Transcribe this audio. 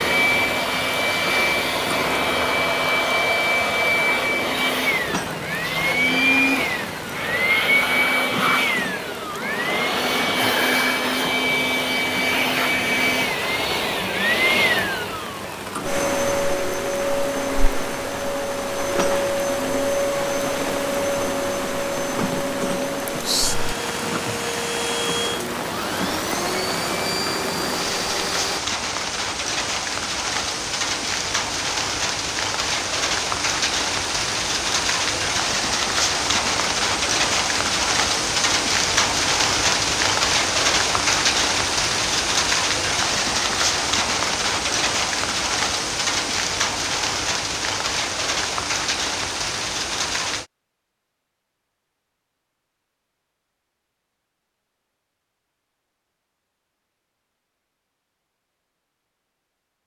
(no speech)